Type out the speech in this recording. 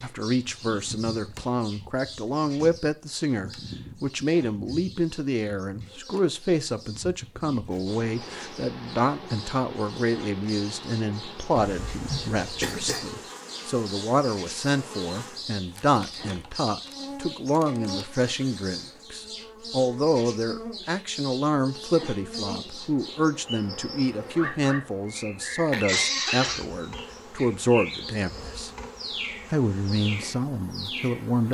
After each verse, another clown cracked a long whip at the singer, which made him leap into the air and screw his face up in such a comical way that Dot and Tot were greatly amused and applauded rapturously. So the water was sent for, and Dot and Tot took long and refreshing drinks, although their action alarmed Flippity-Flop, who urged them to eat a few handfuls of sawdust afterward to absorb the dampness. I would remain solemn till it warmed